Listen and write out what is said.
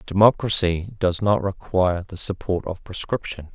Democracy does not require the support of prescription.